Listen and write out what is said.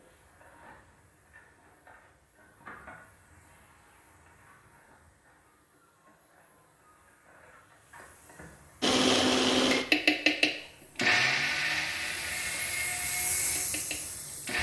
(no speech)